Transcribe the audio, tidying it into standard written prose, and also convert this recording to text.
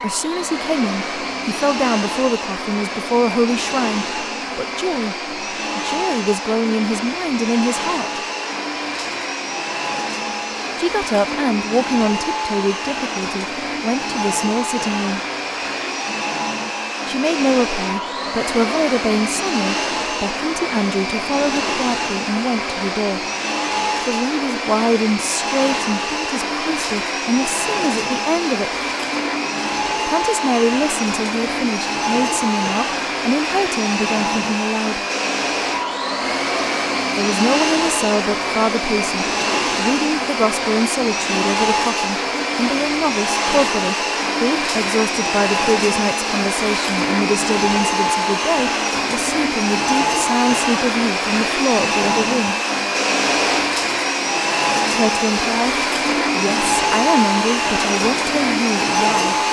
As soon as he came in, he fell down before the coffin as before a holy shrine, but joy was glowing in his mind and in his heart. She got up and, walking on tiptoe with difficulty, went to the small sitting room. She made no reply, but to avoid obeying Sonia, beckoned to Andrew to follow her quietly and went to the door. The room was wide and straight and bright as crystal, and the sun was at the end of it. Countess Mary listened till he had finished, made some remark, and in her turn began thinking aloud. There was no one in the cell but Father Pacey, reading the Gospel in solitude over the coffin, and the young novice, Corporal, who, exhausted by the previous night's conversation and the disturbing incidents of the day, was sleeping the deep, sound sleep of youth on the floor of the other room. Her to imply, "Yes, I am angry, but I won't tell you why."